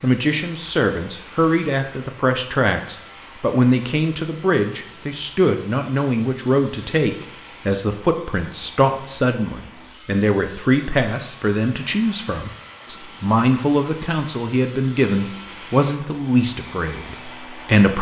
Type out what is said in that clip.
The magician's servants hurried after the fresh tracks, but when they came to the bridge they stood not knowing which road to take, as the footprints stopped suddenly, and there were 3 paths for them to choose from. Mindful of the counsel he had been given, wasn't the least afraid, and